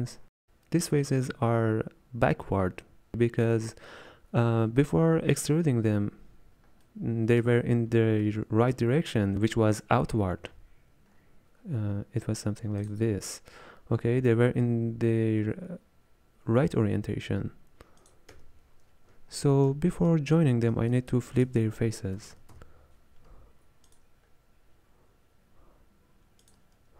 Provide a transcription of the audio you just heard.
These faces are backward because before extruding them, they were in the right direction, which was outward. It was something like this. Okay, they were in the right orientation. So before joining them, I need to flip their faces.